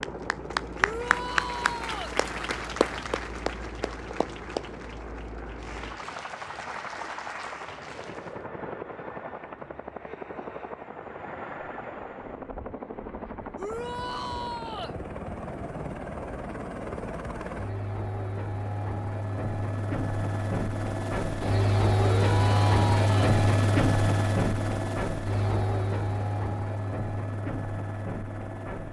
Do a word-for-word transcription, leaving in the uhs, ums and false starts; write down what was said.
(no speech)